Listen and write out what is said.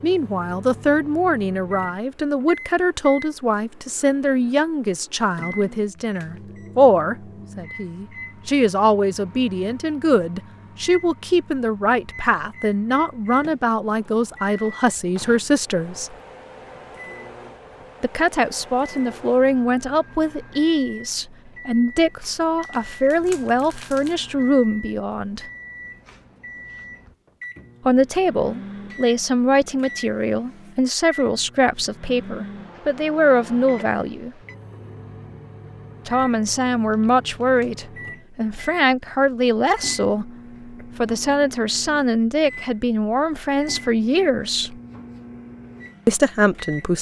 Meanwhile, the third morning arrived, and the woodcutter told his wife to send their youngest child with his dinner. "For," said he, "she is always obedient and good. She will keep in the right path and not run about like those idle hussies, her sisters." The cutout spot in the flooring went up with ease, and Dick saw a fairly well-furnished room beyond. On the table lay some writing material and several scraps of paper, but they were of no value. Tom and Sam were much worried, and Frank hardly less so, for the senator's son and Dick had been warm friends for years. Mr. Hampton